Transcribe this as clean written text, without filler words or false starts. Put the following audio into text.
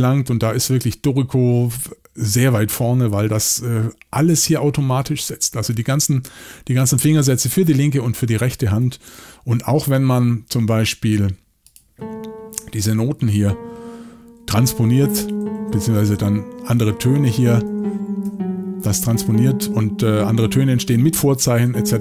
langt und da ist wirklich Dorico sehr weit vorne, weil das alles hier automatisch setzt. Also die ganzen Fingersätze für die linke und für die rechte Hand. Und auch wenn man zum Beispiel diese Noten hier transponiert, beziehungsweise dann andere Töne hier, das transponiert und andere Töne entstehen mit Vorzeichen etc.